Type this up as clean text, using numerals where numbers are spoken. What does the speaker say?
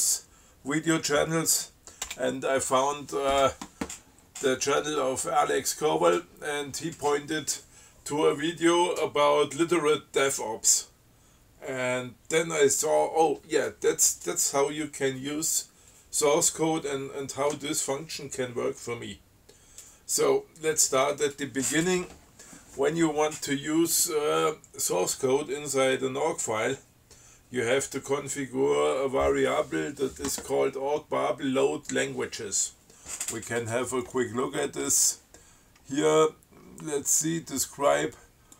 video channels, and I found the channel of Alex Kowal, and he pointed to a video about literate DevOps. And then I saw, oh yeah, that's how you can use source code and how this function can work for me. So let's start at the beginning. When you want to use source code inside an org file, you have to configure a variable that is called org-babel load languages. We can have a quick look at this here. Let's see, describe